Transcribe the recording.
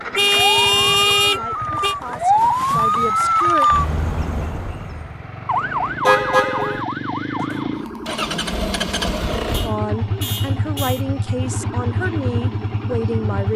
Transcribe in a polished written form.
By the obscure. And her writing case on her knee, waiting my